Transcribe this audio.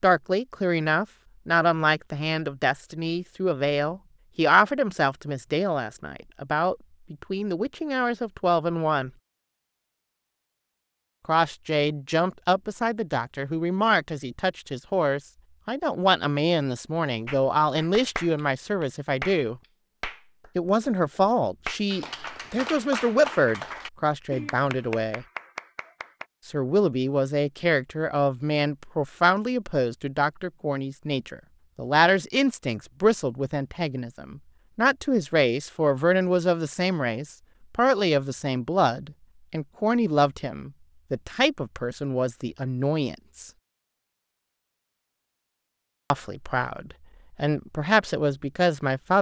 Darkly, clear enough, not unlike the hand of destiny through a veil, he offered himself to Miss Dale last night, about between the witching hours of 12 and 1. Crossjay jumped up beside the doctor, who remarked as he touched his horse, "I don't want a man this morning, though I'll enlist you in my service if I do." "It wasn't her fault. There goes Mr. Whitford." Crossjay bounded away. Sir Willoughby was a character of man profoundly opposed to Dr. Corney's nature. The latter's instincts bristled with antagonism, not to his race, for Vernon was of the same race, partly of the same blood, and Corney loved him. The type of person was the annoyance. Awfully proud, and perhaps it was because my father